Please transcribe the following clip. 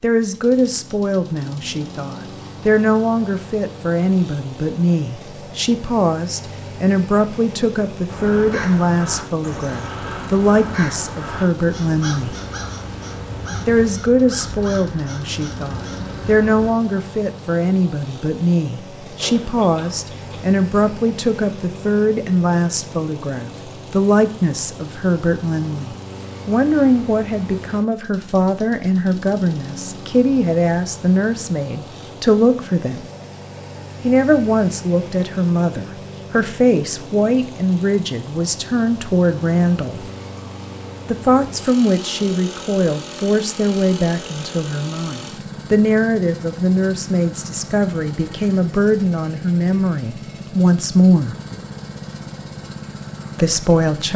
They're as good as spoiled now, she thought. They're no longer fit for anybody but me. She paused and abruptly took up the third and last photograph, the likeness of Herbert Lemley. They're as good as spoiled now, she thought. They're no longer fit for anybody but me. She paused and abruptly took up the third and last photograph, the likeness of Herbert Lemley. Wondering what had become of her father and her governess, Kitty had asked the nursemaid to look for them. He never once looked at her mother. Her face, white and rigid, was turned toward Randall. The thoughts from which she recoiled forced their way back into her mind. The narrative of the nursemaid's discovery became a burden on her memory once more. The spoiled child.